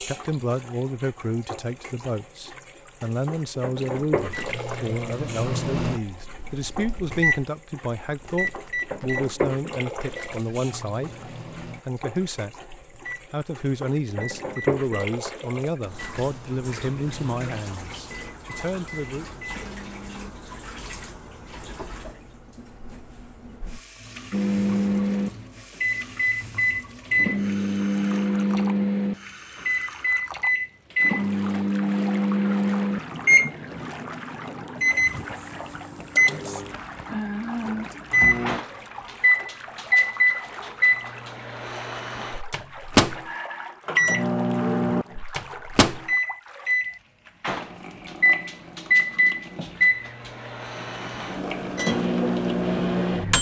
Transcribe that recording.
Captain Blood ordered her crew to take to the boats and land themselves at Aruba, or wherever else they pleased. The dispute was being conducted by Hagthorpe, Wolverstone, and Pitt on the one side, and Cahusac, out of whose uneasiness it all arose, on the other. God delivers him into my hands. She turned to the group.